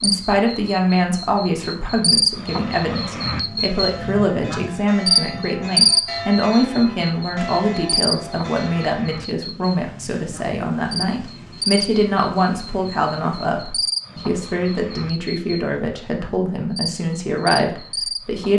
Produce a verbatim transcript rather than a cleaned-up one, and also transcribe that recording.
In spite of the young man's obvious repugnance at giving evidence, Ippolit Kirillovich examined him at great length, and only from him learned all the details of what made up Mitya's romance, so to say, on that night. Mitya did not once pull Kalvanov up. He asserted that Dmitri Fyodorovich had told him, as soon as he arrived, that he had